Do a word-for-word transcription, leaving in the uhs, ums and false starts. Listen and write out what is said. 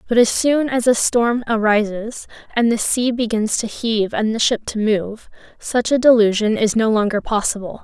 But as soon as a storm arises, and the sea begins to heave and the ship to move, such a delusion is no longer possible.